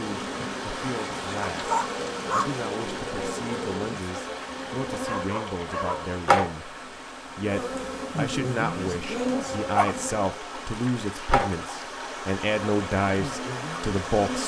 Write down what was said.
feel relaxed. I do not wish to perceive the lenses, nor to see rainbows about their rim. Yet, I should not wish the eye itself to lose its pigments, and add no dyes to the bulk